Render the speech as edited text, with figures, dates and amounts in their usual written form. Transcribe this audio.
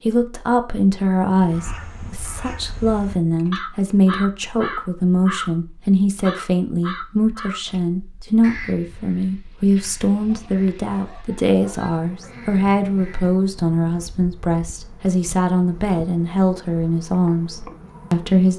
He looked up into her eyes with such love in them as made her choke with emotion, and he said faintly, "Mutterchen, do not grieve for me. We have stormed the redoubt. The day is ours." Her head reposed on her husband's breast as he sat on the bed and held her in his arms. After his